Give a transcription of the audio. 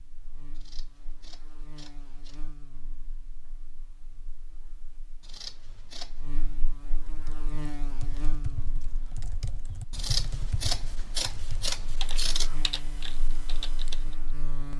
(no speech)